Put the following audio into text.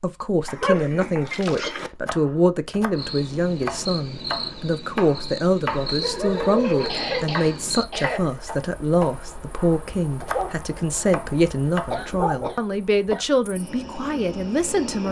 Of course the king had nothing for it but to award the kingdom to his youngest son, and of course the elder brothers still grumbled and made such a fuss that at last the poor king had to consent to yet another trial. They bade the children be quiet and listen to